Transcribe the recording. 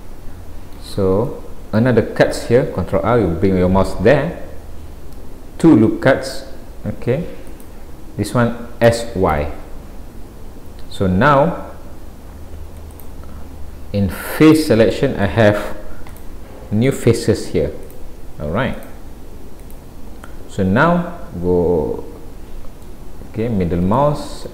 So another cuts here, Ctrl R, you bring your mouse there, 2 loop cuts. Okay, this one SY. So now in face selection I have new faces here. Alright, so now go, okay, middle mouse